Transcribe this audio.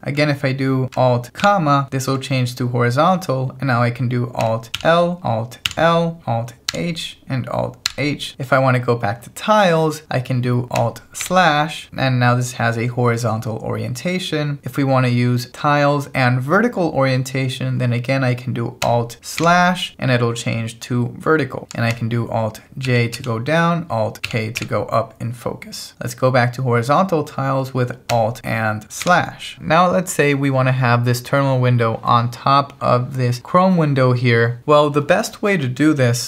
Again, if I do Alt, comma, this will change to horizontal, and now I can do Alt L, Alt L, Alt H, and Alt H. If I want to go back to tiles, I can do Alt slash, and now this has a horizontal orientation. If we want to use tiles and vertical orientation, then again I can do Alt slash, and it'll change to vertical. And I can do Alt J to go down, Alt K to go up in focus. Let's go back to horizontal tiles with Alt and slash. Now let's say we want to have this terminal window on top of this Chrome window here. Well, the best way to do this